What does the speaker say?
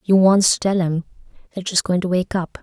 You once tell him they're just going to wake up.